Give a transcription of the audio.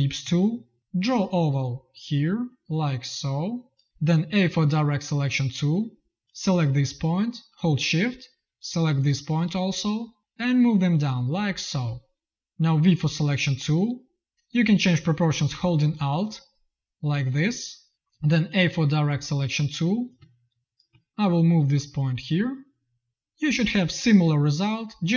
ellipse tool, draw oval here, like so, then A for direct selection tool, select this point, hold Shift, select this point also, and move them down, like so. Now V for selection tool, you can change proportions holding Alt, like this, then A for direct selection tool, I will move this point here. You should have similar result,